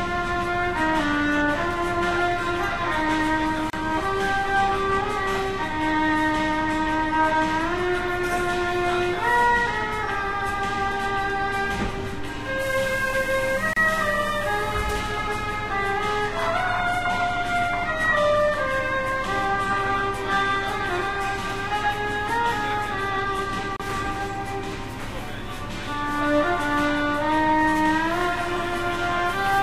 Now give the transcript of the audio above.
(no speech)